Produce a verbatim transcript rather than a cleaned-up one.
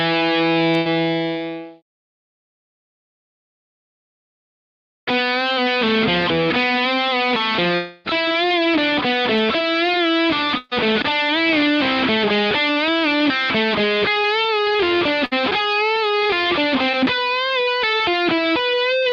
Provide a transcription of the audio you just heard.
(no speech)